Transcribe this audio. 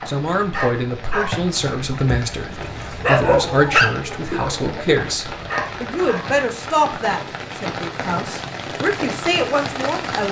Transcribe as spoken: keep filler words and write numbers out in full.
Some are employed in the personal service of the master. Others are charged with household cares. You had better stop that, said Big House. For if you say it once more, I will